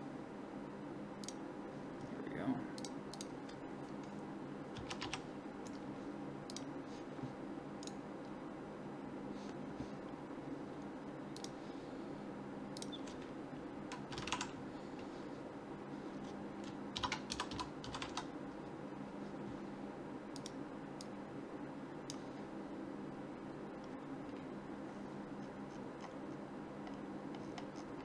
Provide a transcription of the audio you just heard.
There we go.